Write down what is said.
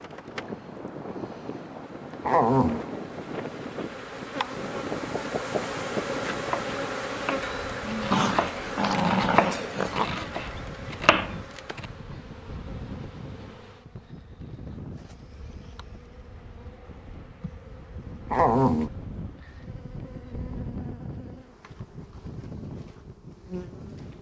(no speech)